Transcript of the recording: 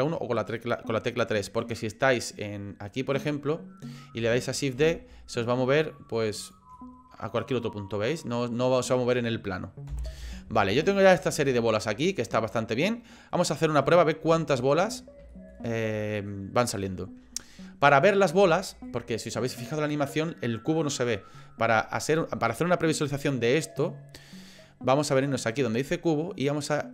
1 o con la tecla 3, porque si estáis aquí, por ejemplo, y le dais a Shift D, se os va a mover, pues, a cualquier otro punto, ¿veis? No se va a mover en el plano. Vale, yo tengo ya esta serie de bolas aquí, que está bastante bien. Vamos a hacer una prueba, a ver cuántas bolas van saliendo. Para ver las bolas, porque si os habéis fijado en la animación, el cubo no se ve. Para hacer una previsualización de esto, vamos a venirnos aquí donde dice cubo y vamos a